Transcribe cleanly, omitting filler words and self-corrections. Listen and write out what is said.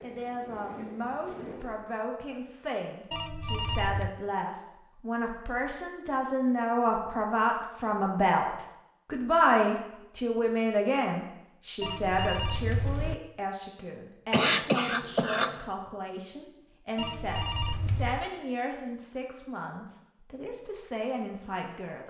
It is a most provoking thing, he said at last, when a person doesn't know a cravat from a belt. Goodbye, till we meet again, she said as cheerfully as she could. Alice made a short calculation and said, 7 years and 6 months. That is to say, an inside girdle.